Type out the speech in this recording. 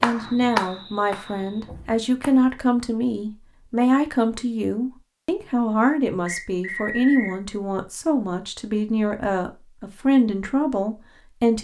And now, my friend, as you cannot come to me, may I come to you? Think how hard it must be for anyone to want so much to be near a friend in trouble, and to